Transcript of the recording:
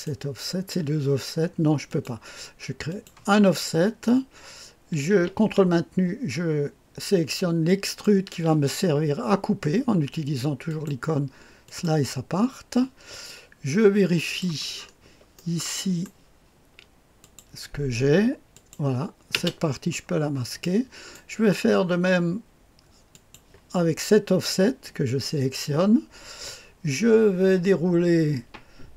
cet offset, ces deux offsets. Non, je ne peux pas. Je crée un offset. Je contrôle maintenu, je sélectionne l'extrude qui va me servir à couper en utilisant toujours l'icône Slice Apart. Je vérifie ici ce que j'ai. Voilà, cette partie, je peux la masquer. Je vais faire de même avec cet offset que je sélectionne. Je vais dérouler